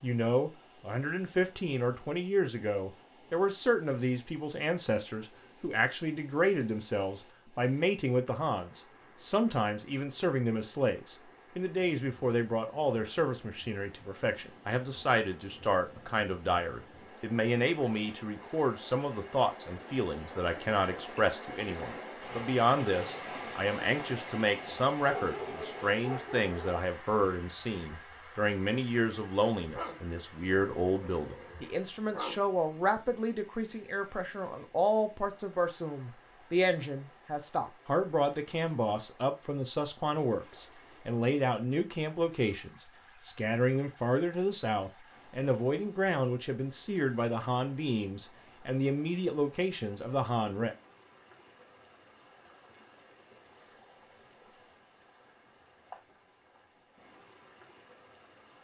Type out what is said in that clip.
You know, 115 or 20 years ago, there were certain of these people's ancestors who actually degraded themselves by mating with the Hans, sometimes even serving them as slaves, in the days before they brought all their service machinery to perfection. I have decided to start a kind of diary. It may enable me to record some of the thoughts and feelings that I cannot express to anyone. But beyond this, I am anxious to make some record of the strange things that I have heard and seen during many years of loneliness in this weird old building. The instruments show a rapidly decreasing air pressure on all parts of Barsoom. The engine has stopped. Hart brought the CAM boss up from the Susquehanna Works and laid out new camp locations, scattering them farther to the south and avoiding ground which had been seared by the Han beams and the immediate locations of the Han wreck.